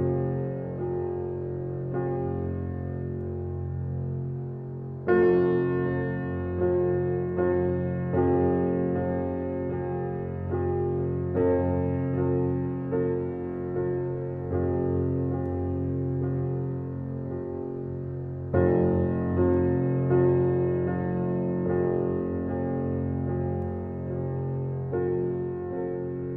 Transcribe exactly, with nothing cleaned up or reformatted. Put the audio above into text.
(no speech)